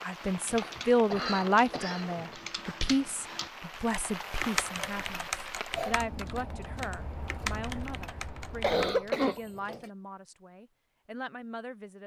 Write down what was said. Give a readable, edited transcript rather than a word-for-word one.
I've been so filled with my life down there, the peace, the blessed peace and happiness, that I have neglected her, my own mother. Bring her here, begin life in a modest way, and let my mother visit